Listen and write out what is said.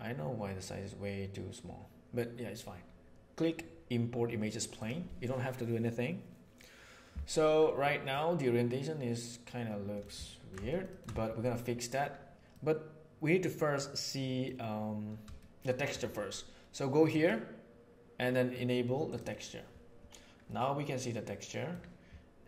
I know why the size is way too small, but yeah, it's fine. Click import images plane. You don't have to do anything. So right now the orientation is kind of looks weird, but we're gonna fix that. But we need to first see the texture first. So go here and then enable the texture. Now we can see the texture,